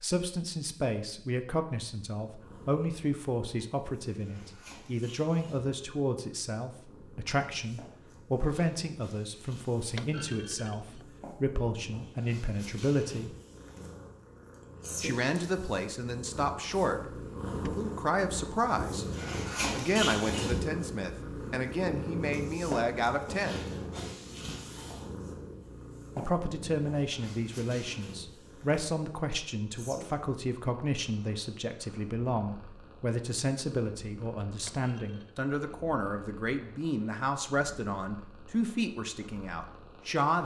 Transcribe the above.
Substance in space we are cognizant of only through forces operative in it, either drawing others towards itself, attraction, or preventing others from forcing into itself, repulsion and impenetrability. She ran to the place and then stopped short, with a little cry of surprise. Again I went to the tinsmith, and again he made me a leg out of tin. The proper determination of these relations rests on the question to what faculty of cognition they subjectively belong, whether to sensibility or understanding. Under the corner of the great beam the house rested on, 2 feet were sticking out, shod